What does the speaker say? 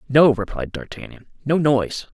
No, replied D'Artagnan, no noise.